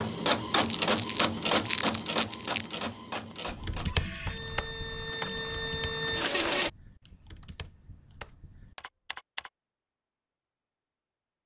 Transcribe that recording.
(no speech)